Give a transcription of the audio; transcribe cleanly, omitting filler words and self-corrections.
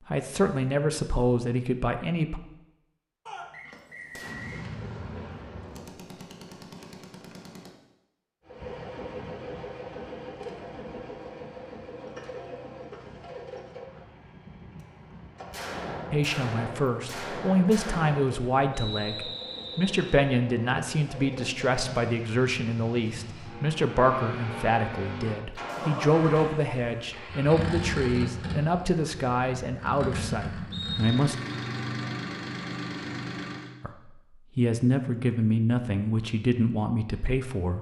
I had certainly never supposed that he could by any... of my first, only this time it was wide to leg. Mr. Benyon did not seem to be distressed by the exertion in the least. Mr. Barker emphatically did. He drove it over the hedge, and over the trees, and up to the skies, and out of sight. He has never given me nothing which he didn't want me to pay for.